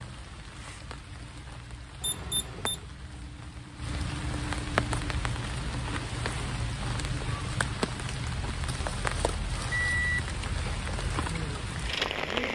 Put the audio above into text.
(no speech)